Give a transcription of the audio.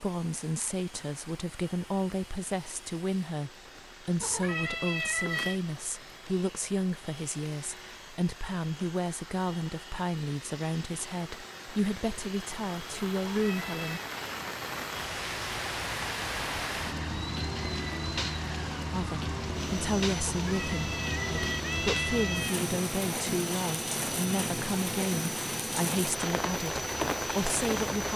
fauns and satyrs would have given all they possessed to win her, and so would old Silvanus, who looks young for his years, and Pan, who wears a garland of pine leaves around his head. You had better retire to your room, Helen. Father, and Taliesin with him, but fearing he would obey too well and never come again, I hastily added, or say what you